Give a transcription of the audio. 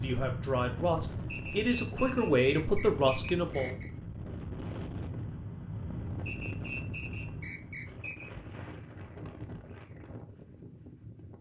If you have dried rusk, it is a quicker way to put the rusk in a bowl.